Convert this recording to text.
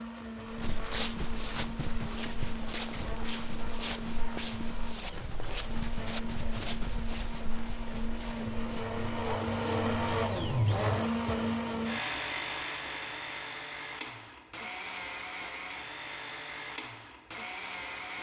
(no speech)